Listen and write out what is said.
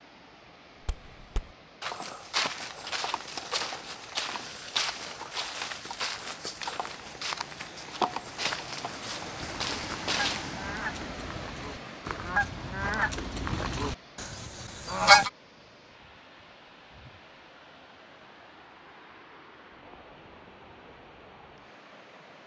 (no speech)